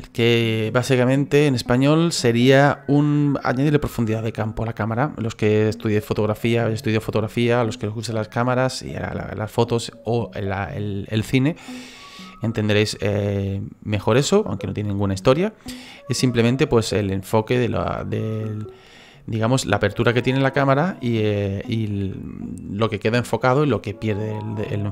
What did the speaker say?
que básicamente en español sería añadirle profundidad de campo a la cámara. Los que estudio fotografía, los que os gustan las cámaras y las fotos o el cine, entenderéis mejor eso, aunque no tiene ninguna historia. Es simplemente pues el enfoque digamos, la apertura que tiene la cámara y lo que queda enfocado y lo que pierde el